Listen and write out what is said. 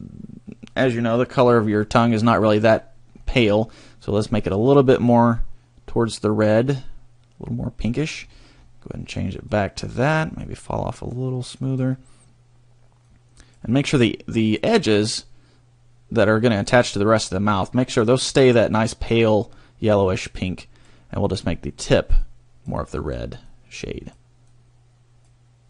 as you know, the color of your tongue is not really that pale, so let's make it a little bit more towards the red, a little more pinkish. Go ahead and change it back to that, maybe fall off a little smoother. And make sure the edges that are going to attach to the rest of the mouth, make sure those stay that nice pale yellowish pink, and we'll just make the tip more of the red shade.